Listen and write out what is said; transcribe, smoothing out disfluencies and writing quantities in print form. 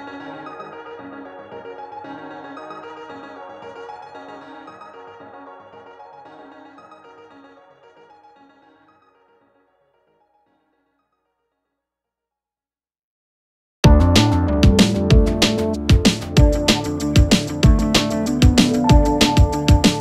(no speech)